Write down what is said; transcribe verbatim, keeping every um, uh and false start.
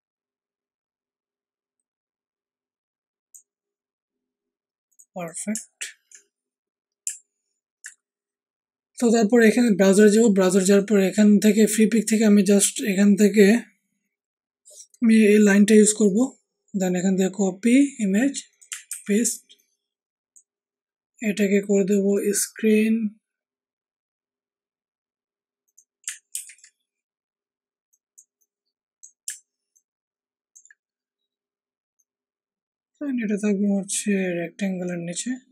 Perfect. তো তারপর এখানে ব্রাউজার যাব, ব্রাউজার যাওয়ার পর এখান থেকে ফ্রি পিক থেকে আমি জাস্ট এখান থেকে আমি এই লাইনটা ইউজ করব, দেন এখান থেকে কপি ইমেজ পেস্ট, এটাকে করে দেব স্ক্রিন এটা থাকবে হচ্ছে রেক্ট্যাঙ্গেলের নিচে।